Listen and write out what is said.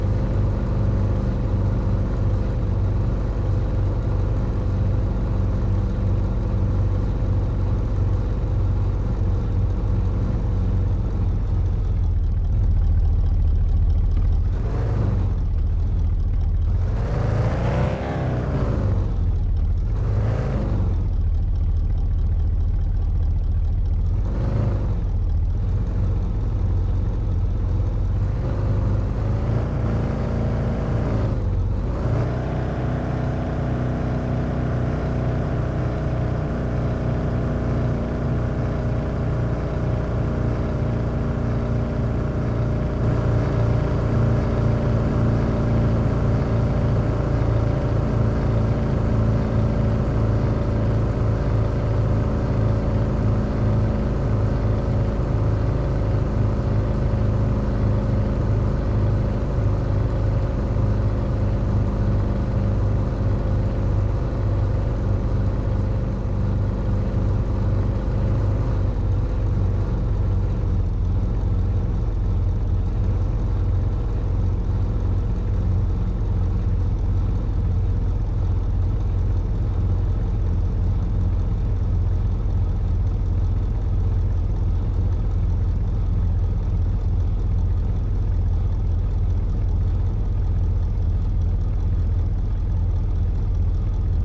(no speech)